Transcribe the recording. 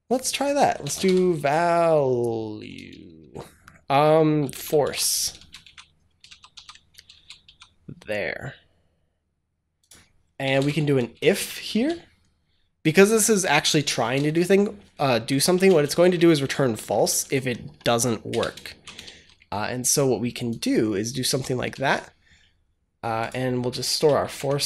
Let's try that. Let's do value. Force. There. And we can do an if here. Because this is actually trying to do something, what it's going to do is return false if it doesn't work. And so what we can do is do something like that. And we'll just store our force